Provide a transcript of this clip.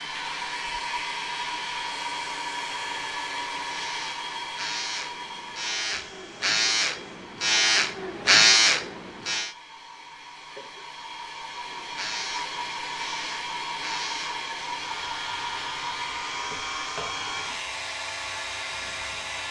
(no speech)